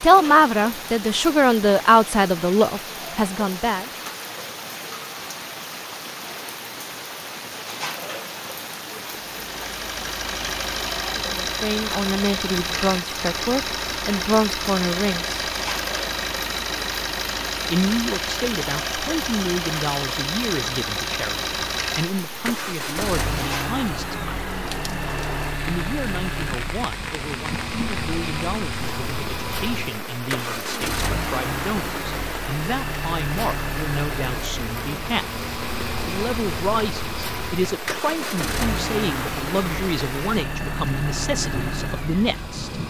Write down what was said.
Tell Mavra that the sugar on the outside of the loaf has gone bad. Frame ornamented with bronze fretwork and bronze corner rings. In New York State, about $20 million a year is given to charity, and in the country at large, one of the finest times. In the year 1901, over $100 billion was given to education in the United States by private donors, and that high mark will no doubt soon be passed. The level rises. It is a trite and true saying that the luxuries of one age become the necessities of the next.